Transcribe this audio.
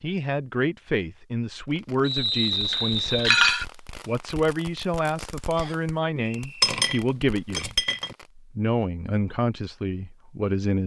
He had great faith in the sweet words of Jesus when he said, "Whatsoever ye shall ask the Father in my name, he will give it you," knowing unconsciously what is in his